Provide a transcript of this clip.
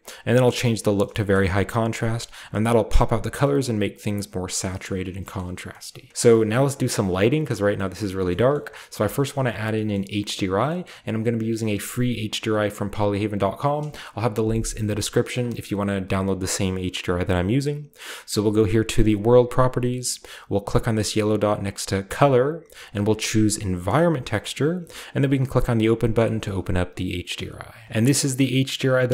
And then I'll change the look to very high contrast, and that'll pop out the colors and make things more saturated and contrasty. So now let's do some lighting, because right now this is really dark. So I first want to add in an HDRI, and I'm going to be using a free HDRI from polyhaven.com. I'll have the links in the description if you want to download the same HDRI that I'm using. So we'll go here to the world properties. We'll click on this yellow dot next to color, and we'll choose environment texture, and then we can click on the open button to open up the HDRI. And this is the HDRI that